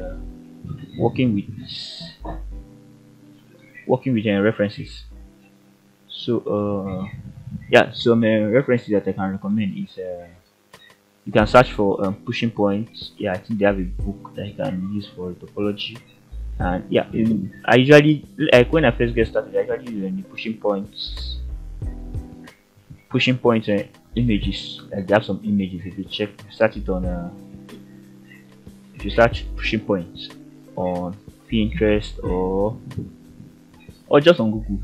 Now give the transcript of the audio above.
working with references. So some references that I can recommend is you can search for Pushing Points. I think they have a book that you can use for topology. And I usually, like when I first get started, I usually use the Pushing Points images. Like they have some images. If you search it on if you search Pushing Points on Pinterest or just on Google,